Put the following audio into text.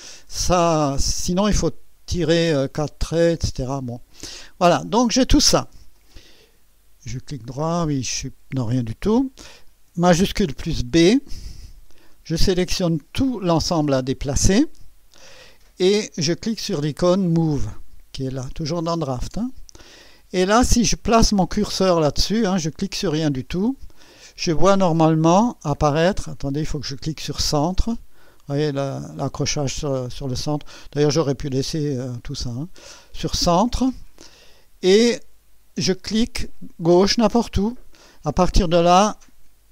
Ça, sinon il faut tirer 4 traits, etc. Bon, voilà, donc j'ai tout ça. Je clique droit, oui, non, rien du tout. Majuscule plus B, je sélectionne tout l'ensemble à déplacer et je clique sur l'icône Move, qui est là, toujours dans Draft. Hein. Et là, si je place mon curseur là-dessus, hein, je clique sur rien du tout, je vois normalement apparaître, attendez, il faut que je clique sur Centre, vous voyez l'accrochage sur le centre, d'ailleurs j'aurais pu laisser tout ça, hein, sur Centre, et je clique gauche n'importe où, à partir de là,